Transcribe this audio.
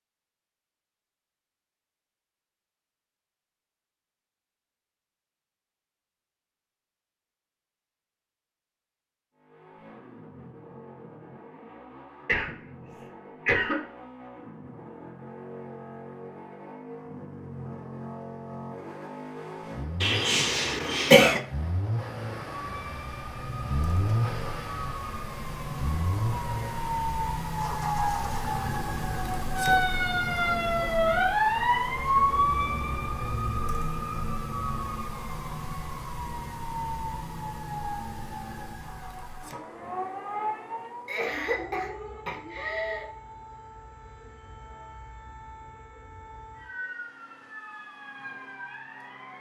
(no speech)